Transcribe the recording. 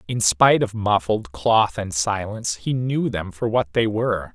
In spite of muffled cloth and silence, he knew them for what they were.